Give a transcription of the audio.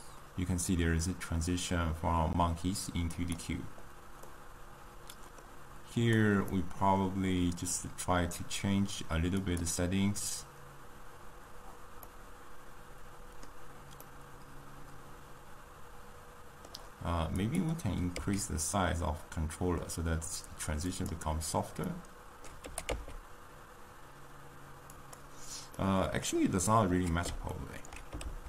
you can see there is a transition from monkeys into the cube. Here we probably just try to change a little bit the settings. Maybe we can increase the size of controller so that the transition becomes softer. Actually, it does not really matter probably.